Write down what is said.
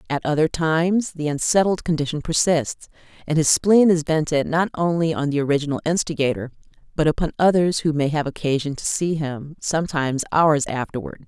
At other times, the unsettled condition persists, and his spleen is vented not only on the original instigator, but upon others who may have occasion to see him, sometimes hours afterward.